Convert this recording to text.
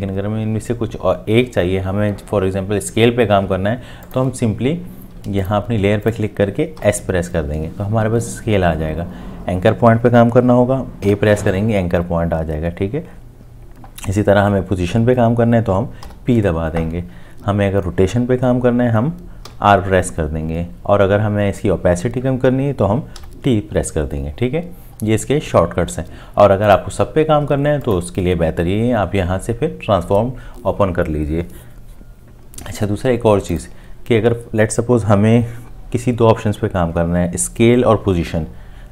अगर हमें इनमें से कुछ और एक चाहिए, हमें फॉर एग्जांपल स्केल पे काम करना है, तो हम सिंपली यहाँ अपनी लेयर पे क्लिक करके एस प्रेस कर देंगे तो हमारे पास स्केल आ जाएगा। एंकर पॉइंट पे काम करना होगा, ए प्रेस करेंगे, एंकर पॉइंट आ जाएगा, ठीक है। इसी तरह हमें पोजीशन पे काम करना है तो हम पी दबा देंगे। हमें अगर रोटेशन पे काम करना है हम आर प्रेस कर देंगे, और अगर हमें इसकी ओपेसिटी कम करनी है तो हम टी प्रेस कर देंगे, ठीक है। ये इसके शॉर्टकट्स हैं। और अगर आपको सब पे काम करना है तो उसके लिए बेहतर ये है आप यहाँ से फिर ट्रांसफॉर्म ओपन कर लीजिए। अच्छा, दूसरा एक और चीज़ कि अगर लेट सपोज़ हमें किसी दो ऑप्शंस पे काम करना है, स्केल और पोजीशन,